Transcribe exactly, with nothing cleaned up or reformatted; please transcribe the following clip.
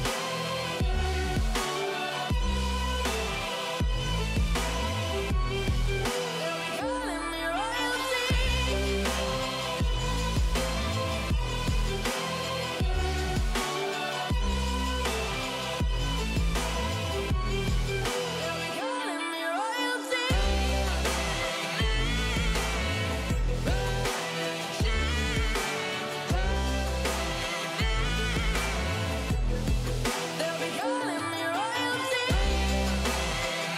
(no speech)